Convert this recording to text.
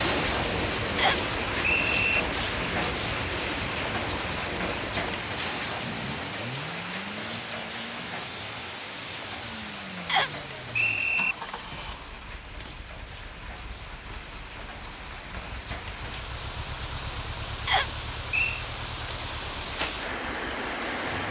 (no speech)